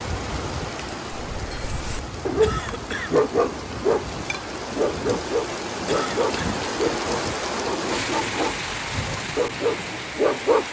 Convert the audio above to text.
(no speech)